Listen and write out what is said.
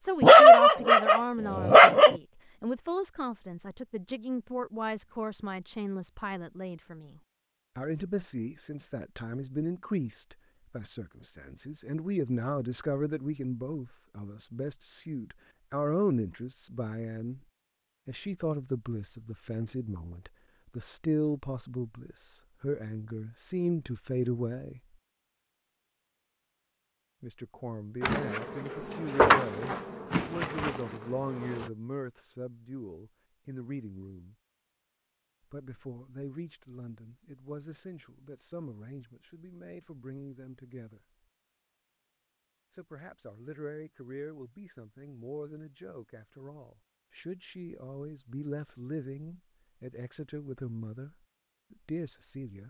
So we set off together arm in arm, so to speak, and with fullest confidence I took the jigging thwartwise course my chainless pilot laid for me. Our intimacy since that time has been increased by circumstances, and we have now discovered that we can both of us best suit our own interests by an... As she thought of the bliss of the fancied moment, the still possible bliss, her anger seemed to fade away. Mr. Quarmby laughed in a peculiar way, which was the result of long years of mirth subdual in the reading room. But before they reached London, it was essential that some arrangement should be made for bringing them together. So perhaps our literary career will be something more than a joke after all. Should she always be left living at Exeter with her mother? Dear Cecilia,